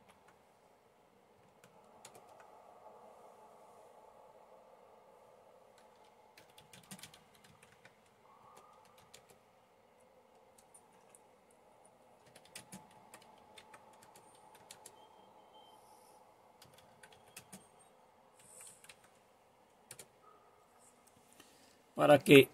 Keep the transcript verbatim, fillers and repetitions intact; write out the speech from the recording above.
para que